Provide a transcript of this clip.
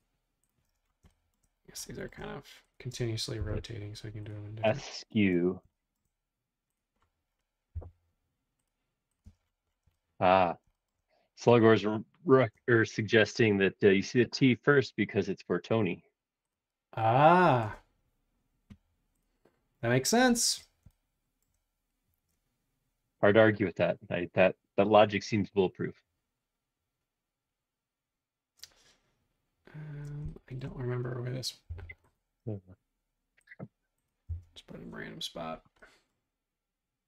I guess these are kind of continuously rotating, so you can do them in different... Askew. Sluggore's are suggesting that you see the T first because it's for Tony. That makes sense. Hard to argue with that. That logic seems bulletproof. I don't remember where this. Just put it in a random spot.